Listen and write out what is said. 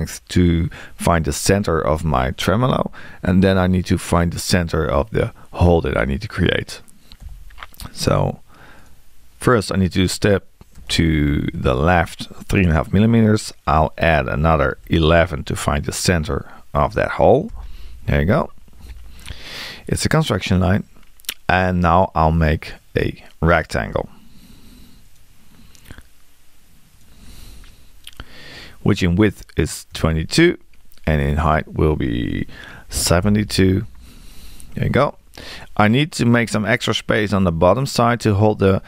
to find the center of my tremolo, and then I need to find the center of the hole that I need to create. So first I need to step to the left 3.5 millimeters. I'll add another 11 to find the center of that hole. There you go. It's a construction line, and now I'll make a rectangle, which in width is 22 and in height will be 72. There you go. I need to make some extra space on the bottom side to hold the